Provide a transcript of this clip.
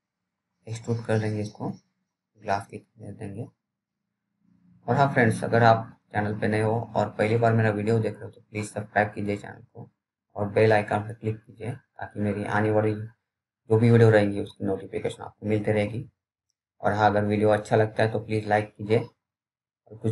Extrude कर देंगे, इसको ग्लास की दे देंगे। और हाँ फ्रेंड्स, अगर आप चैनल पे नए हो और पहली बार मेरा वीडियो देख रहे हो तो प्लीज़ सब्सक्राइब कीजिए चैनल को और बेल आइकन पर क्लिक कीजिए ताकि मेरी आने वाली जो भी वीडियो रहेंगी उसकी नोटिफिकेशन आपको मिलती रहेगी। और हाँ, अगर वीडियो अच्छा लगता है तो प्लीज़ लाइक कीजिए।